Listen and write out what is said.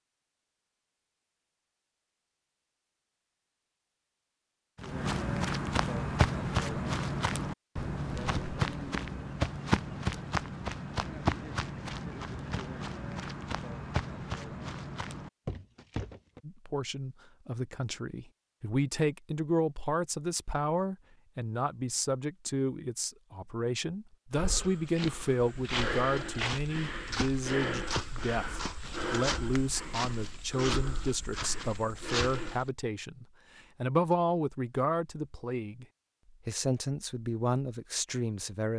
Portion of the country. Could we take integral parts of this power and not be subject to its operation? Thus we begin to fail with regard to many visaged death let loose on the chosen districts of our fair habitation, and above all with regard to the plague. His sentence would be one of extreme severity.